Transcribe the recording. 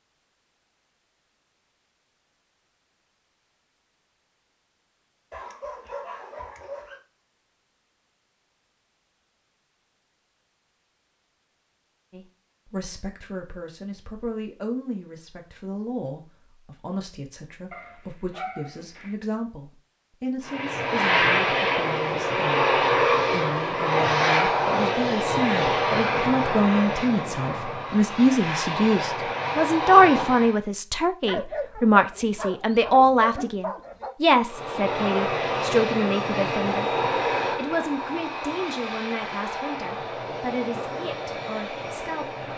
Respect for a person is probably only respect for the law, of honesty, etc., of which he gives us an example. Innocence is a word that begins only, on the other hand, it is very sad that it cannot well maintain itself, and is easily seduced. Wasn't Dory funny with his turkey? Remarked Cecy, and they all laughed again. Yes, said Katy, stroking the nape with her finger. It was in great danger one night last winter, but it escaped, or scalped